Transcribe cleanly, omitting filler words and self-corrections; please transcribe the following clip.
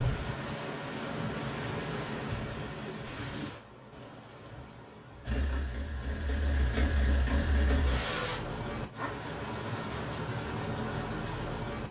(no speech)